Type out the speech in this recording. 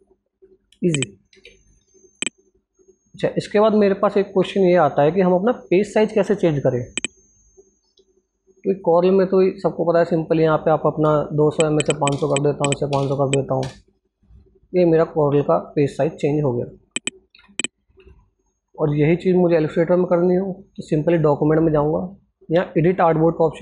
Easy. अच्छा, इसके बाद मेरे पास एक क्वेश्चन ये आता है कि हम अपना पेज साइज कैसे चेंज करें। तो कॉर्ल में तो सबको पता है सिंपल, यहाँ पे आप अपना 200 mAh से 500 कर देता हूँ, इसे 500 कर देता हूँ। ये मेरा कॉर्ल का पेज साइज चेंज हो गया। और यही चीज़ मुझे इलस्ट्रेटर में करनी हो तो सिंपली डॉक्यूमेंट में जाऊँगा, यहाँ एडिट आर्टबोर्ड का ऑप्शन